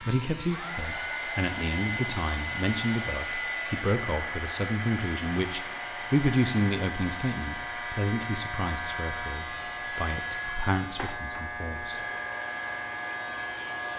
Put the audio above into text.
But he kept his word, and at the end of the time mentioned above, he broke off with a sudden conclusion which, reproducing the opening statement, pleasantly surprised Swearfield by its apparent swiftness and force.